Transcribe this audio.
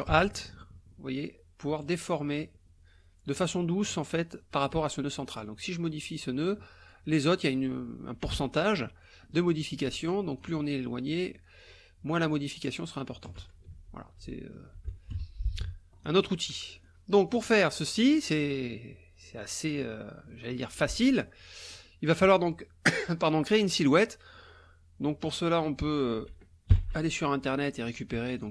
Alt, vous voyez, pouvoir déformer de façon douce en fait par rapport à ce nœud central. Donc si je modifie ce nœud, les autres, il y a un pourcentage de modification, donc plus on est éloigné, moins la modification sera importante. Voilà, c'est un autre outil. Donc pour faire ceci, c'est assez, j'allais dire facile. Il va falloir donc créer une silhouette. Donc pour cela, on peut aller sur internet et récupérer donc